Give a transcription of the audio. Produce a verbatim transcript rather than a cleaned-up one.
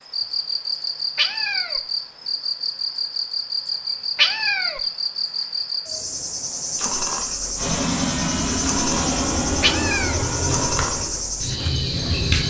(no speech)